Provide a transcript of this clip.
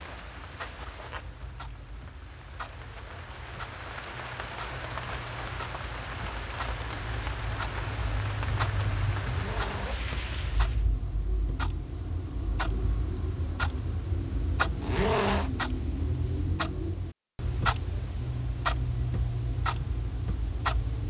(no speech)